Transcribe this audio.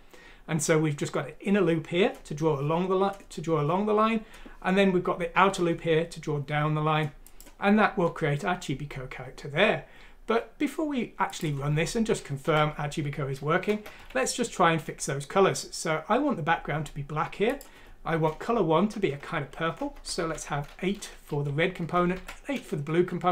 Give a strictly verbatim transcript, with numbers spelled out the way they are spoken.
And so we've just got an inner loop here to draw along the line, to draw along the line, and then we've got the outer loop here to draw down the line, and that will create our Chibi-Ko character there. But before we actually run this and just confirm our Chibi-Ko is working, let's just try and fix those colors. So I want the background to be black here. I want color one to be a kind of purple. So let's have eight for the red component, eight for the blue component.